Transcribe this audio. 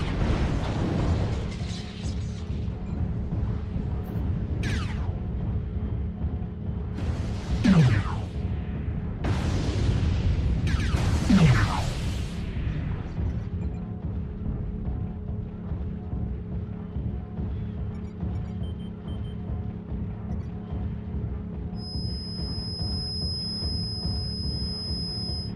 (no speech)